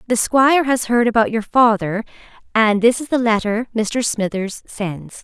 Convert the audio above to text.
The squire has heard about your father, and this is the letter Mr. Smithers sends.